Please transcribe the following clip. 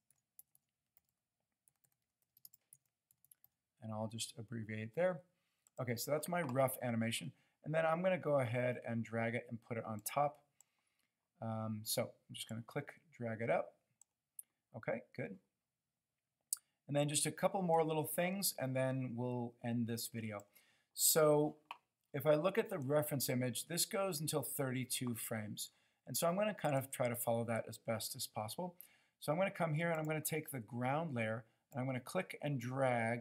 And I'll just abbreviate there. Okay, so that's my rough animation. And then I'm going to go ahead and drag it and put it on top. So I'm just going to click, drag it up. Okay, good. And then just a couple more little things, and then we'll end this video. So if I look at the reference image, this goes until 32 frames. And so I'm going to kind of try to follow that as best as possible. So I'm going to come here and I'm going to take the ground layer and I'm going to click and drag